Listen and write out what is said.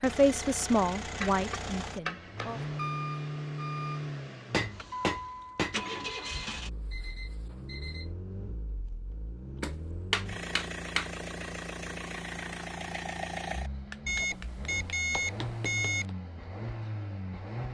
Her face was small, white, and thin.